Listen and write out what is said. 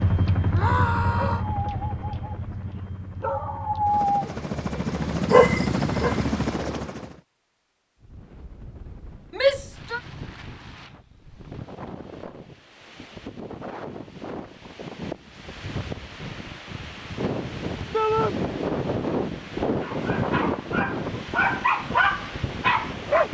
Mr. Philip!